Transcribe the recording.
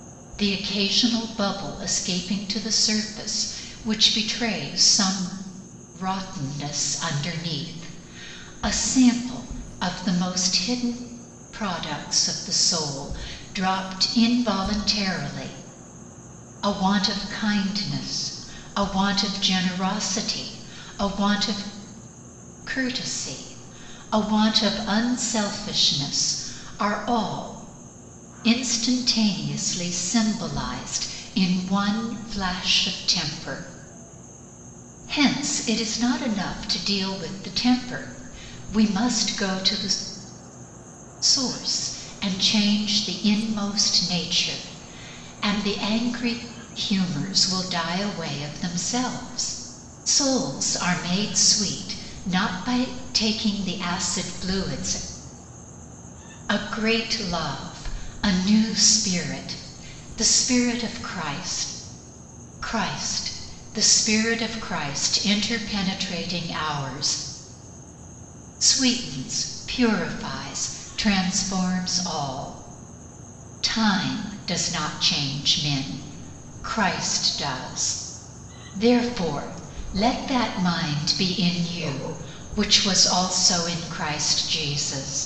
the occasional bubble escaping to the surface which betrays some rottenness underneath, a sample of the most hidden products of the soul dropped involuntarily, a want of kindness, a want of generosity, a want of courtesy, a want of unselfishness, are all instantaneously symbolized in one flash of temper. Hence, it is not enough to deal with the temper. We must go to the source and change the inmost nature, and the angry humors will die away of themselves. Souls are made sweet not by taking the acid fluids. A great love, a new spirit, the Spirit of Christ, the Spirit of Christ interpenetrating ours, sweetens, purifies, transforms all. Time does not change men, Christ does. Therefore, let that mind be in you, which was also in Christ Jesus.